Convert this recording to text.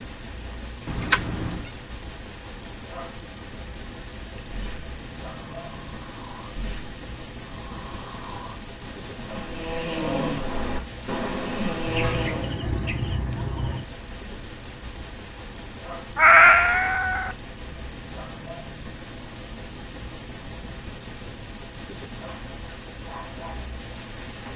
(no speech)